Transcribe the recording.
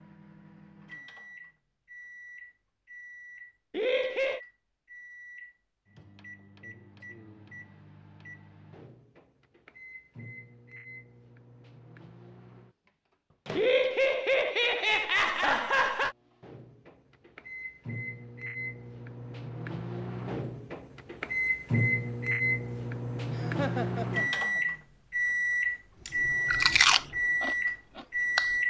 (no speech)